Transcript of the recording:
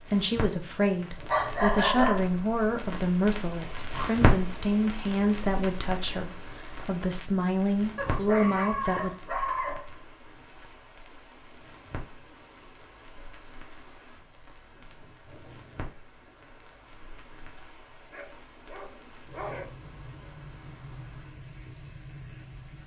and she was afraid, with a shuddering horror of the merciless, crimson-stained hands that would touch her, of the smiling, cruel mouth that would...